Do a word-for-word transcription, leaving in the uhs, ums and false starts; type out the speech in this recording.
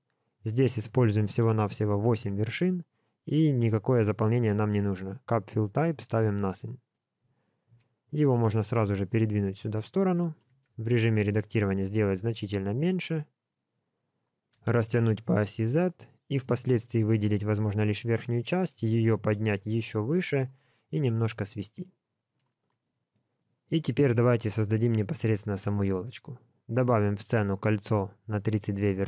Здесь используем всего-навсего восемь вершин, и никакое заполнение нам не нужно. Cup Fill Type ставим Nothing. Его можно сразу же передвинуть сюда в сторону, в режиме редактирования сделать значительно меньше, растянуть по оси Z и впоследствии выделить, возможно, лишь верхнюю часть, ее поднять еще выше и немножко свести. И теперь давайте создадим непосредственно саму елочку. Добавим в сцену кольцо на тридцать две вершины.